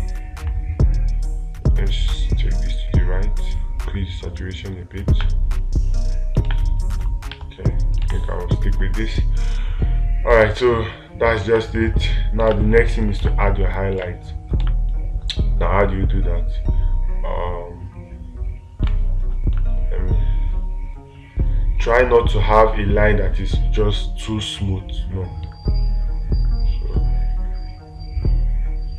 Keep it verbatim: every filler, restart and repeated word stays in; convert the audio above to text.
Let's take this to the right, increase saturation a bit. Okay, I think I will stick with this. Alright, so that's just it. Now the next thing is to add your highlights. Now how do you do that? Um, let me try not to have a line that is just too smooth. No.